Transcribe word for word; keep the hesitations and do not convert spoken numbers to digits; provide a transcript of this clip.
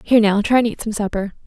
Here now, try and eat some supper.